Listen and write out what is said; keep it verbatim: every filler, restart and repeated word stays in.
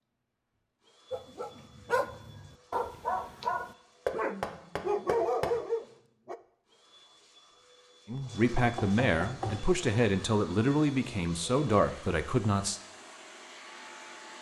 Repacked the mare, and pushed ahead until it literally became so dark that I could not see.